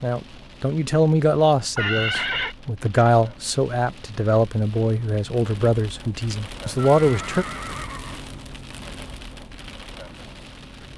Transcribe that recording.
Now, don't you tell him we got lost, said Willis, with the guile so apt to develop in a boy who has older brothers who tease him. As the water was